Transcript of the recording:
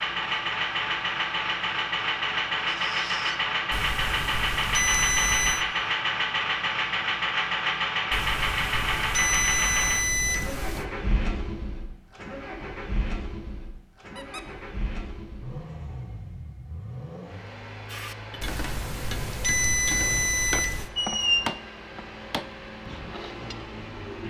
(no speech)